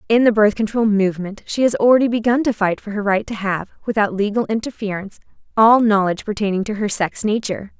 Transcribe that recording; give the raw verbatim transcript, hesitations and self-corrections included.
In the birth control movement, she has already begun to fight for her right to have, without legal interference, all knowledge pertaining to her sex nature.